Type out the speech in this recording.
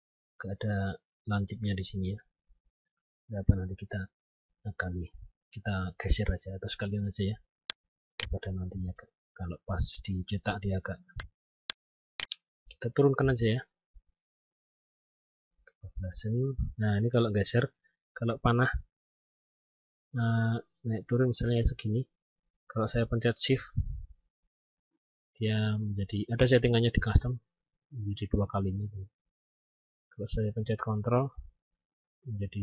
Gak ada lancipnya di sini ya. Ada apa, nanti kita geser aja atau sekalian aja ya, daripada nantinya kalau pas dicetak dia agak, kita turunkan aja ya. Nah ini kalau geser, kalau panah naik turun misalnya segini, kalau saya pencet shift dia menjadi, ada settingannya di custom menjadi 2 kalinya. Kalau saya pencet kontrol menjadi